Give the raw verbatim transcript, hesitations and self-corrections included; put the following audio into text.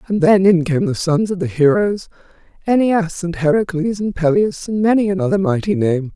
And then in came the sons of the heroes, Aeneas and Heracles and Peleus and many another mighty name.